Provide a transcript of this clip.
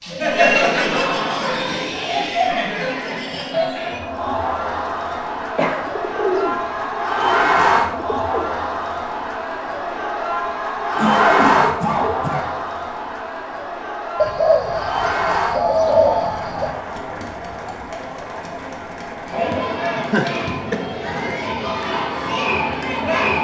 (no speech)